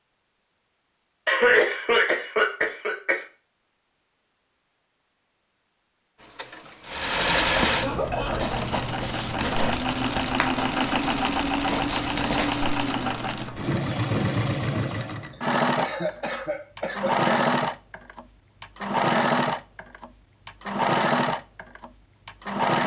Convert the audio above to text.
(no speech)